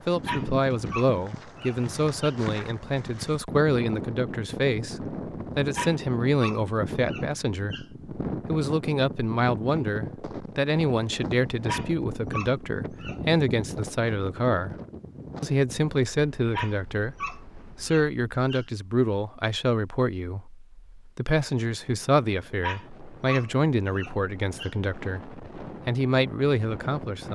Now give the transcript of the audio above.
Philip's reply was a blow, given so suddenly and planted so squarely in the conductor's face that it sent him reeling over a fat passenger, who was looking up in mild wonder that anyone should dare to dispute with the conductor and against the side of the car. He had simply said to the conductor, "Sir, your conduct is brutal, I shall report you." The passengers who saw the affair might have joined in a report against the conductor, and he might really have accomplished something.